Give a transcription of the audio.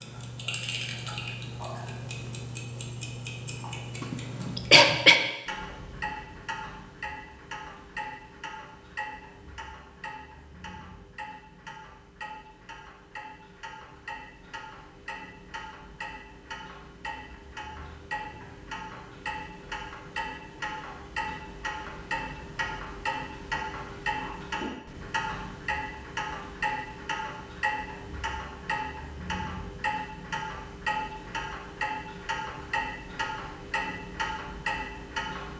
(no speech)